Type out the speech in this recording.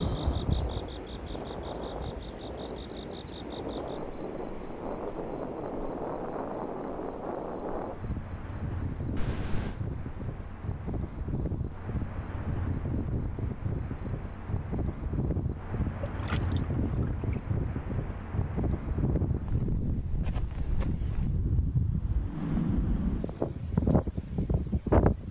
(no speech)